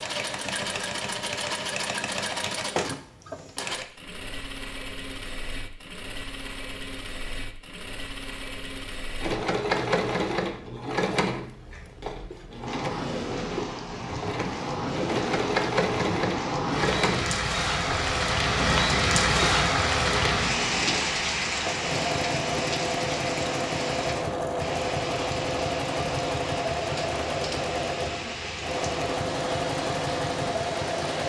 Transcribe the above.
(no speech)